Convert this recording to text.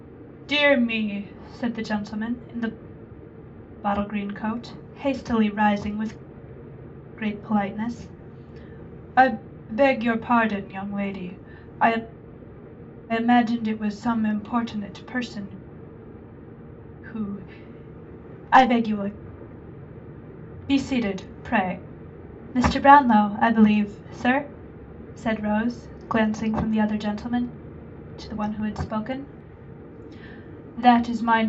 "Dear me," said the gentleman in the bottle green coat, hastily rising with great politeness. "I beg your pardon, young lady. I imagined it was some importunate person who... I beg you will... Be seated, pray." "Mr. Brownlow, I believe, sir?" said Rose, glancing from the other gentleman to the one who had spoken. "That is my